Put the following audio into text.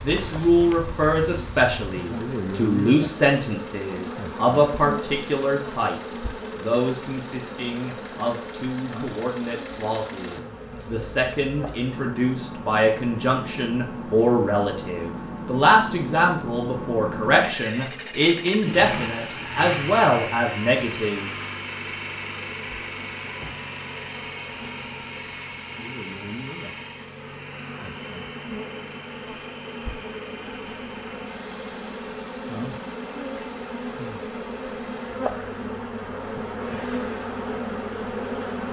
This rule refers especially to loose sentences of a particular type, those consisting of two coordinate clauses, the second introduced by a conjunction or relative. The last example before correction is indefinite as well as negative.